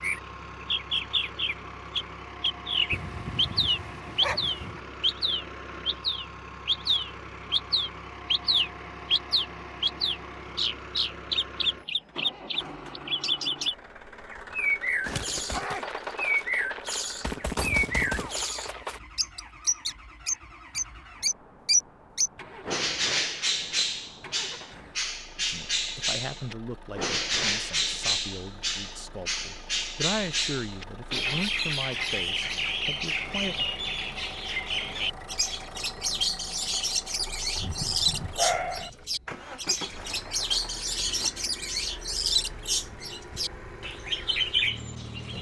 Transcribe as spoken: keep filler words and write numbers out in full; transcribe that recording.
To look like a piece of soppy old Greek sculpture, but I assure you that if it weren't for my face, I'd be a quiet...